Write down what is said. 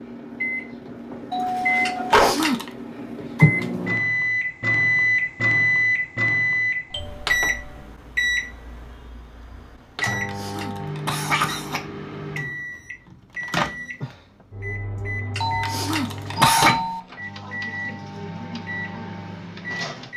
(no speech)